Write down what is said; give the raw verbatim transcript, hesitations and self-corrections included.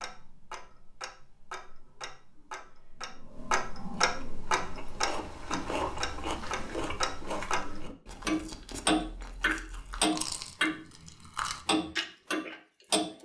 (no speech)